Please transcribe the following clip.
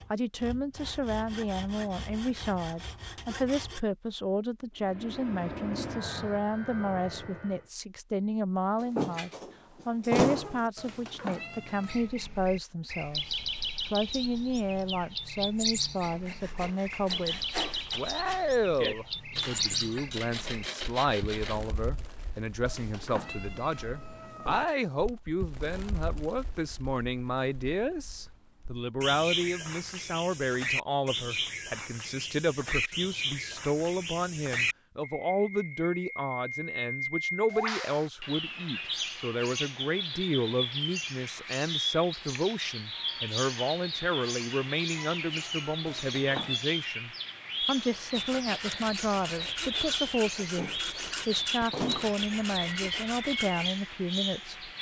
I determined to surround the animal on every side, and for this purpose ordered the judges and matrons to surround the morass with nets extending a mile in height, on various parts of which net the company disposed themselves, floating in the air like so many spiders upon their cobwebs. "Well," said the Jew, glancing slyly at Oliver, and addressing himself to the Dodger, "I hope you've been at work this morning, my dears." The liberality of Mrs. Sowerberry to Oliver had consisted of a profuse bestowal upon him of all the dirty odds and ends which nobody else would eat, so there was a great deal of meekness and self-devotion in her voluntarily remaining under Mr. Bumble's heavy accusation. "I'm just settling up with my drivers to put the horses in. There's chaff and corn in the mangers, and I'll be down in a few minutes."